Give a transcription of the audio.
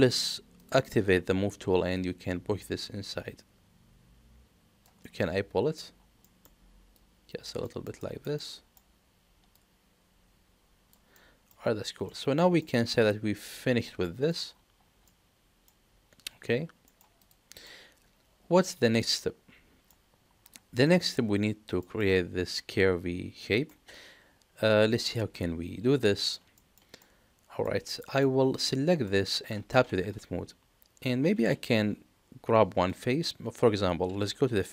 Let's activate the move tool and you can push this inside. Can I pull it? Yes, a little bit like this. Alright, that's cool. So now we can say that we've finished with this. Okay. What's the next step? The next step, we need to create this curvy shape. Let's see how can we do this. Alright, I will select this and tap to the edit mode. And maybe I can grab one face. For example, let's go to the